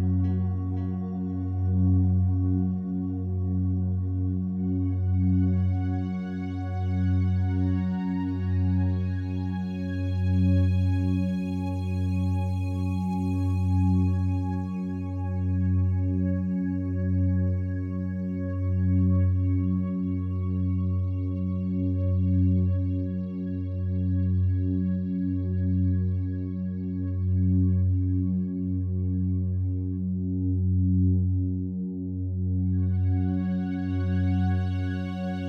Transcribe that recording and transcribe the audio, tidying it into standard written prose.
(no speech)